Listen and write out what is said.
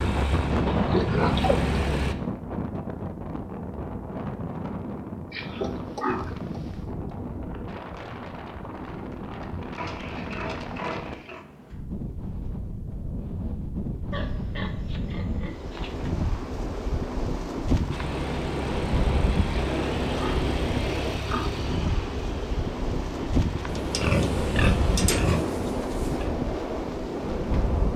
(no speech)